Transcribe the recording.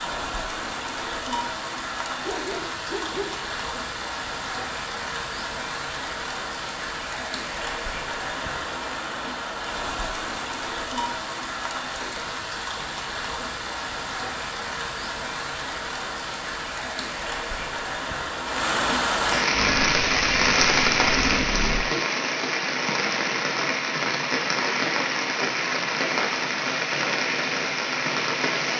(no speech)